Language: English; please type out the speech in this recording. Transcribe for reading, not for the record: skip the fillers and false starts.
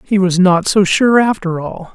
He was not so sure after all.